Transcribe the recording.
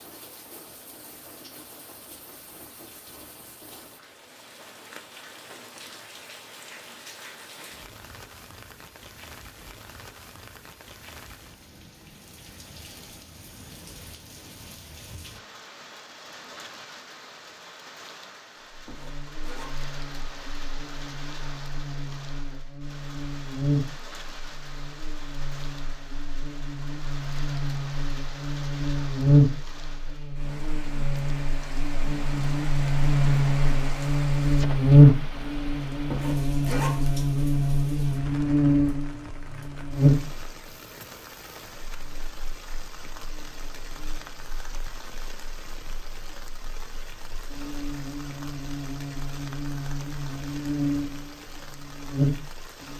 (no speech)